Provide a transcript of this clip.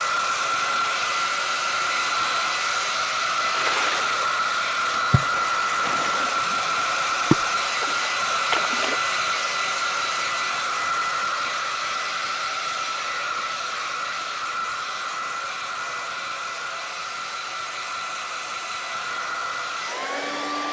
(no speech)